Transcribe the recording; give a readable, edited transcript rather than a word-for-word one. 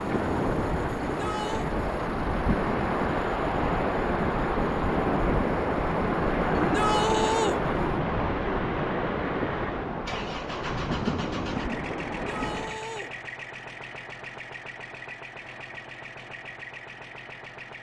(no speech)